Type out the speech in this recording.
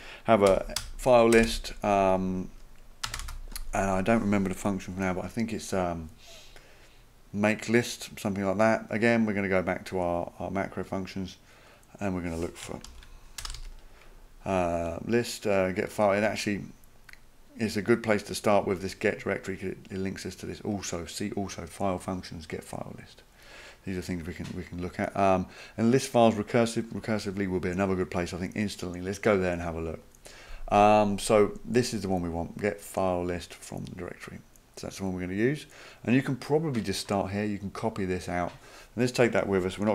have a file list, and I don't remember the function for now, but I think it's make list, something like that. Again, we're going to go back to our macro functions, and we're going to look for list, get file. It actually is a good place to start with this get directory, because it links us to this also file functions, get file list. These are things we can look at. And list files recursively will be another good place, I think, instantly. Let's go there and have a look. So this is the one we want, get file list from the directory. So that's the one we're going to use. And you can probably just start here. You can copy this out. And let's take that with us. We're not